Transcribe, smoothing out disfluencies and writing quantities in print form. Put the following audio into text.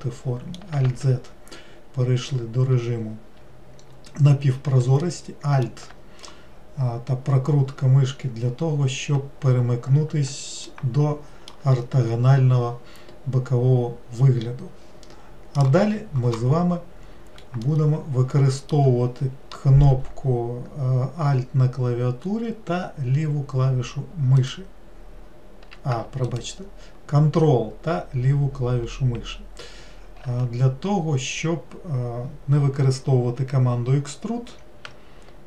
Т-форми, Alt-Z, перейшли до режиму напівпрозорості, Alt та прокрутка мишки для того, щоб перемикнутись до ортогонального бокового вигляду. А далі ми з вами будемо використовувати кнопку Alt на клавіатурі та ліву клавішу миші. Ctrl та ліву клавішу миші. Для того, щоб не використовувати команду Extrude,